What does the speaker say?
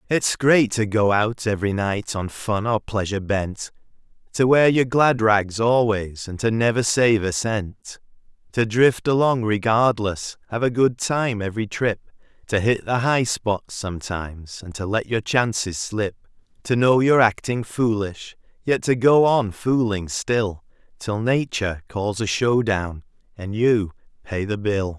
It's great to go out every night on fun or pleasure bent, to wear your glad rags always and to never save a cent, to drift along regardless, have a good time every trip, to hit the high spots sometimes and to let your chances slip, to know you're acting foolish, yet to go on fooling still, till nature calls a showdown and you pay the bill.